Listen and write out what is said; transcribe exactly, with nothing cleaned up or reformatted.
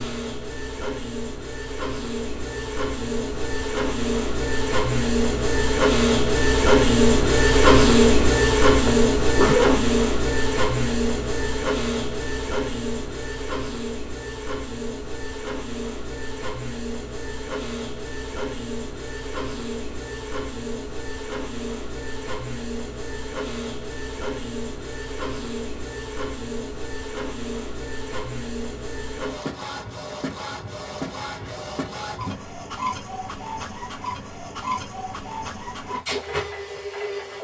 (no speech)